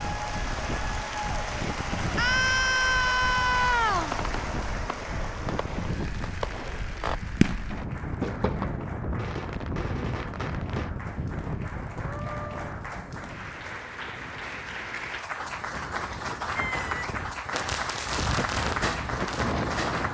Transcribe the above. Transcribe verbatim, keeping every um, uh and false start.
(no speech)